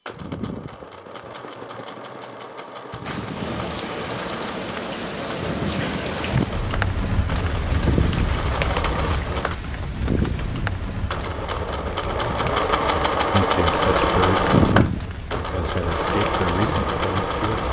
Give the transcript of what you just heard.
It seems such bird calls as had escaped their recent promiscuous